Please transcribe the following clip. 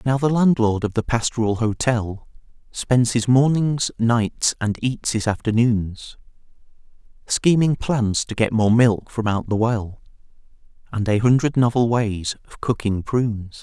Now the landlord of the Pastoral Hotel spends his mornings, nights and eats his afternoons scheming plans to get more milk from out the well, and 100 novel ways of cooking prunes.